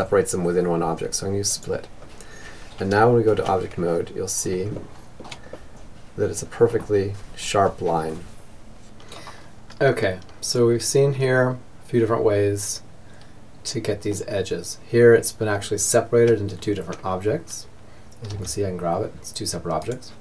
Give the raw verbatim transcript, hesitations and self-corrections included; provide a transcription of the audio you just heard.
separates them within one object. So I'm going to use split. And now when we go to object mode, you'll see that it's a perfectly sharp line. Okay, so we've seen here a few different ways to get these edges. Here it's been actually separated into two different objects. As you can see, I can grab it. It's two separate objects.